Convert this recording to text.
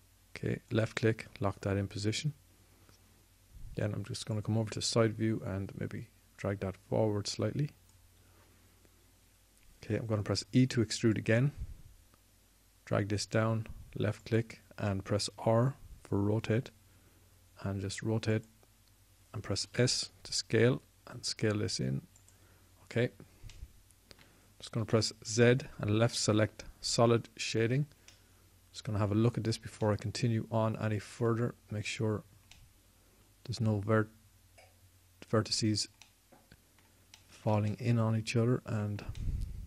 Okay, left click, lock that in position. Then I'm just going to come over to side view and maybe drag that forward slightly. Okay, I'm going to press E to extrude again. Drag this down, left click and press R for rotate, and just rotate, and press S to scale and scale this in. Okay, just going to press Z and left select solid shading. Just going to have a look at this before I continue on any further. Make sure there's no vertices falling in on each other, and